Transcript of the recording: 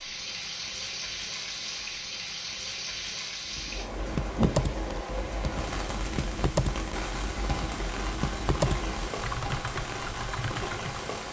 (no speech)